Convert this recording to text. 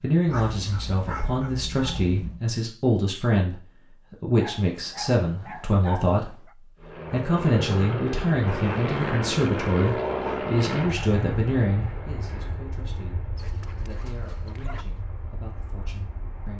Veneering launches himself upon this trustee as his oldest friend, which makes 7, Twemlow thought, and confidentially retiring with him into the conservatory, it is understood that Veneering is his co-trustee, and that they are arranging about the fortune.